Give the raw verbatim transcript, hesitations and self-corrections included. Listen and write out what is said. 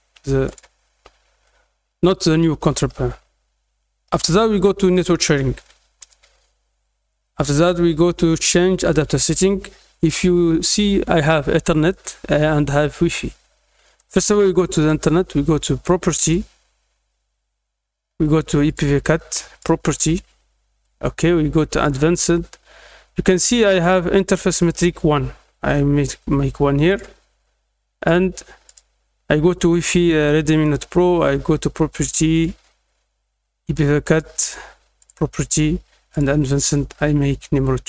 the not the new control panel. After that, we go to network sharing. After that, we go to change adapter setting. If you see, I have Ethernet and have Wi-Fi. First of all, we go to the internet, we go to property, we go to I P v cat property. Okay, we go to advanced. You can see I have interface metric one. I make, make one here. And I go to Wi-Fi uh, Redmi Note Pro, I go to property, I P v cat property, and advanced, I make number two.